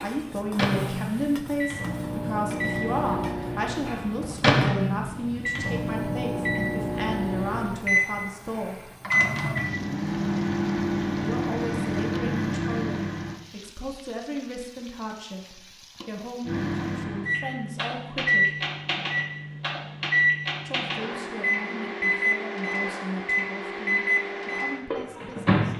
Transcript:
Are you going to a Camden place? Because if you are, I shall have no scruple in asking you to take my place and give Anne a run to her father's door. You're always laboring and toiling, exposed to every risk and hardship. Your home, country, friends all quitted. Which of those you have never met before and those you met too often? A commonplace business.